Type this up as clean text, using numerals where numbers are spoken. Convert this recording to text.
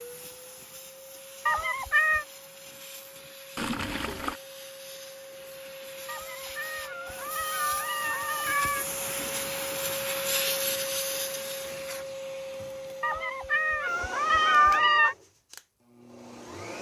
(no speech)